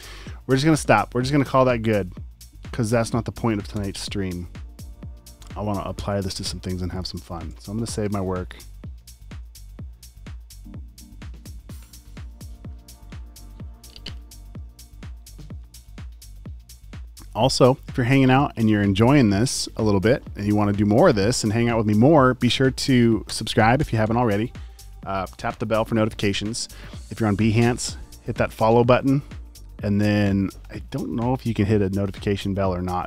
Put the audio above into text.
We're just going to stop. We're just going to call that good, because that's not the point of tonight's stream. I want to apply this to some things and have some fun. So I'm going to save my work. Also, if you're hanging out and you're enjoying this a little bit and you want to do more of this and hang out with me more, be sure to subscribe if you haven't already. Tap the bell for notifications. If you're on Behance, hit that follow button. And then I don't know if you can hit a notification bell or not.